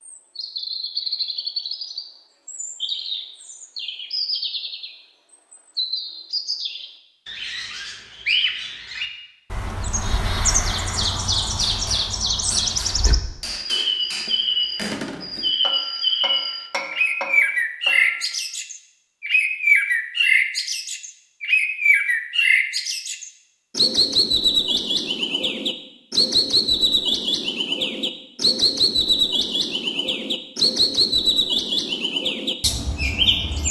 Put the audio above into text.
(no speech)